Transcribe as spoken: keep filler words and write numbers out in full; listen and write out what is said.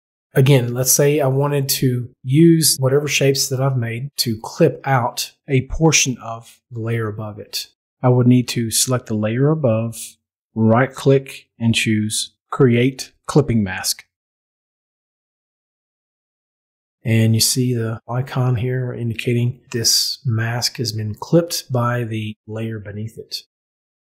Again, let's say I wanted to use whatever shapes that I've made to clip out a portion of the layer above it. I would need to select the layer above, right click and choose Create Clipping Mask. And you see the icon here indicating this mask has been clipped by the layer beneath it.